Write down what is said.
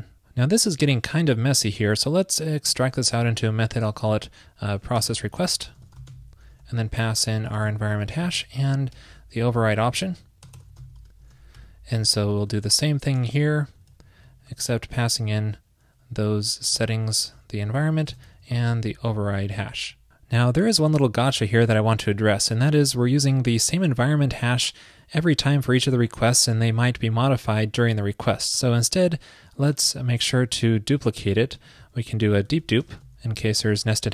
Now this is getting kind of messy here, so let's extract this out into a method. I'll call it process request, and then pass in our environment hash and the override option. And so we'll do the same thing here, except passing in those settings, the environment, and the override hash. Now there is one little gotcha here that I want to address, and that is we're using the same environment hash every time for each of the requests, and they might be modified during the request. So instead, let's make sure to duplicate it. We can do a deep dupe in case there's nested